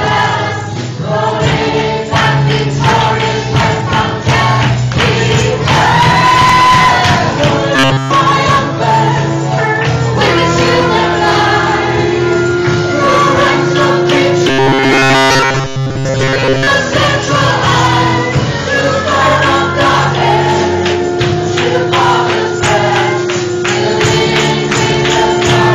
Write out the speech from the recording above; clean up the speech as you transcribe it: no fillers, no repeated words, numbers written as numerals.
(no speech)